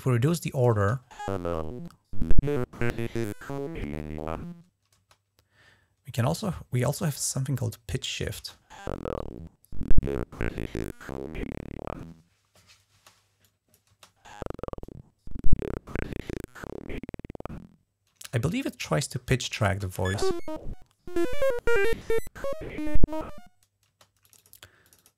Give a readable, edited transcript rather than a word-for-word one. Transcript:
to reduce the order. We also have something called pitch shift. I believe it tries to pitch track the voice.